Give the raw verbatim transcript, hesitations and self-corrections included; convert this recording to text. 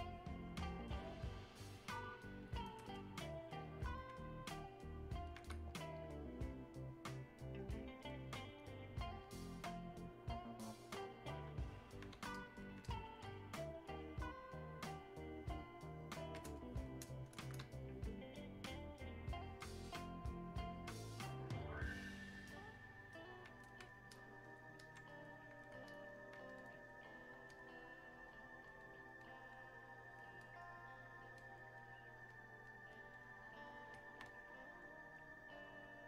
(no speech)